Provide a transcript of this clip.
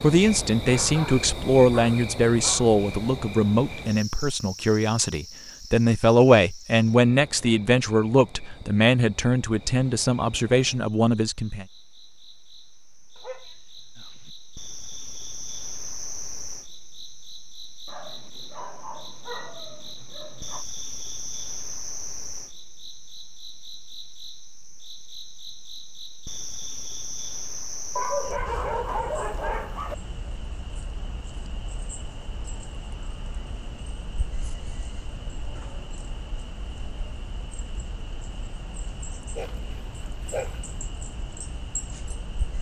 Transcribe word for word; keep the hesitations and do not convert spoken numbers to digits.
For the instant, they seemed to explore Lanyard's very soul with a look of remote and impersonal curiosity. Then they fell away, and when next the adventurer looked, the man had turned to attend to some observation of one of his companions.